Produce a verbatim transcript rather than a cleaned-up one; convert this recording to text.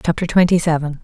Chapter twenty-seven.